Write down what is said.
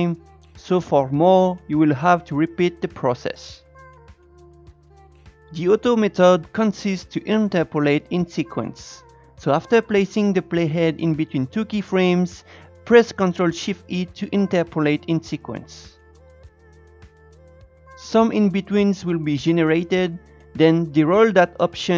so for more you will have to repeat the process. The auto method consists to interpolate in sequence. So after placing the playhead in between two keyframes, press Ctrl-Shift-E to interpolate in sequence. Some in-betweens will be generated, then deroll that option